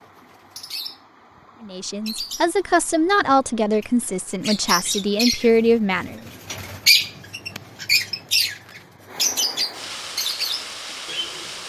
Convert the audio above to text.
Nations has a custom not altogether consistent with chastity and purity of manner.